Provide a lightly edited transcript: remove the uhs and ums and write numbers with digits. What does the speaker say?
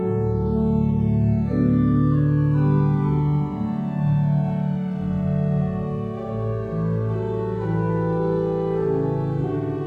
(no speech)